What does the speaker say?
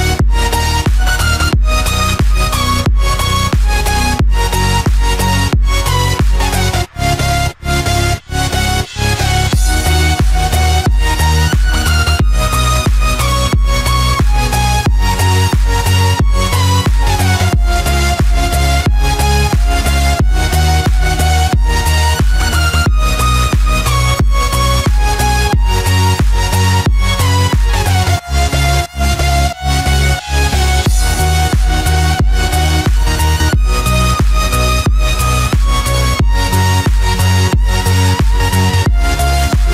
(no speech)